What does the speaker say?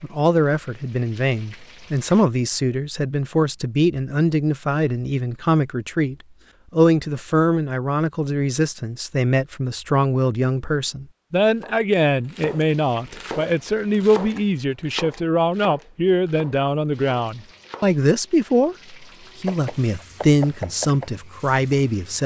But all their effort had been in vain, and some of these suitors had been forced to beat an undignified and even comic retreat, owing to the firm and ironical resistance they met from the strong-willed young person. Then again, it may not, but it certainly will be easier to shift it around up here than down on the ground. Like this before? You left me a thin, consumptive crybaby of